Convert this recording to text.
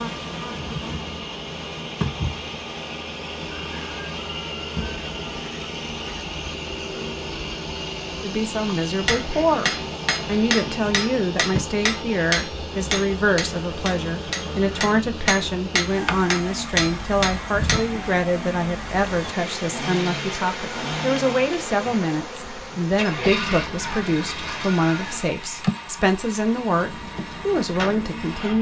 To be so miserably poor. I need to tell you that my stay here is the reverse of a pleasure. In a torrent of passion, he went on in this strain, till I heartily regretted that I had ever touched this unlucky topic. There was a wait of several minutes, and then a big book was produced from one of the safes. Expenses in the work. He was willing to continue